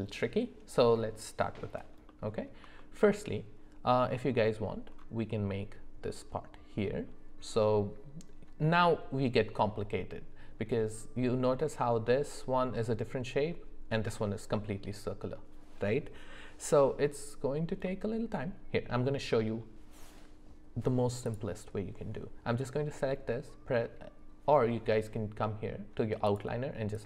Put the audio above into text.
tricky, so let's start with that. Okay, firstly, if you guys want, we can make this part here. So now we get complicated because you notice how this one is a different shape and this one is completely circular, right? So it's going to take a little time. Here, I'm going to show you the most simplest way you can do. I'm just going to select this, or you guys can come here to your outliner and just